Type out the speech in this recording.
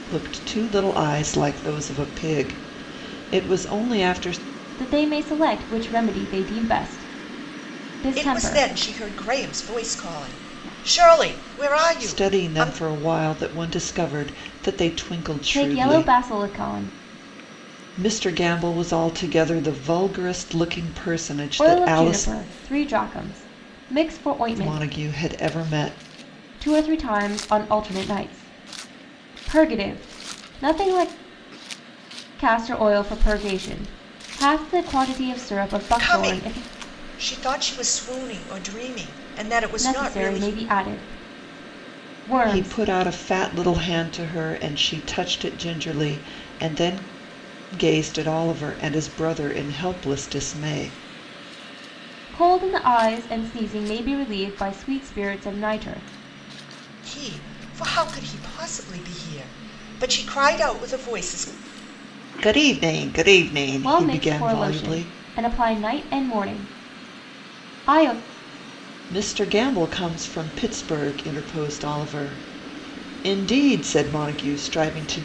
looked 2 little eyes like those of a pig. It was only after that they may select which remedy they deem best. It was then she heard Graham's voice calling, "Shirley, where are you?" Studying them for a while that one discovered that they twinkled shrewdly. Take yellow basilicon. Mr. Gamble was altogether the vulgarest-looking personage that Alice juniper, 3 drachms. Mix for ointment. Montague had ever met. 2 or 3 times on alternate nights. Purgative. Nothing like castor oil for purgation. Half the quantity of syrup of buckthorn. She thought she was swooning or dreaming, and that it was necessary, not really... may be added. Worms. He put out a fat little hand to her, and she touched it gingerly, and then gazed at Oliver and his brother in helpless dismay. Cold in the eyes and sneezing may be relieved by sweet spirits of nitre. For how could he possibly be here? But she cried out with a voice as... "Good evening, good evening," he began volubly. And apply night and morning. Mr. Gamble comes from Pittsburgh, interposed Oliver. "Indeed," said Montague, striving to